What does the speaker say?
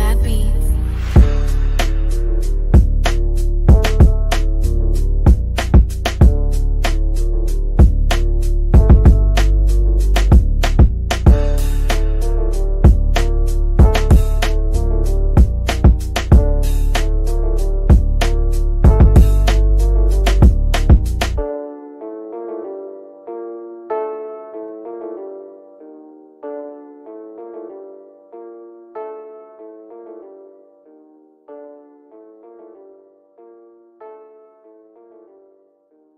(no speech)